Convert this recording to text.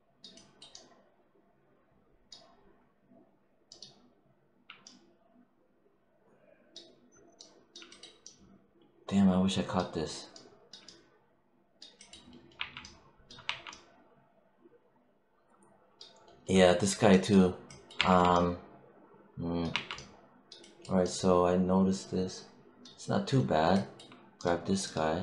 Damn, I wish I caught this. Yeah, this guy too. Alright, so I noticed this. It's not too bad. Grab this guy.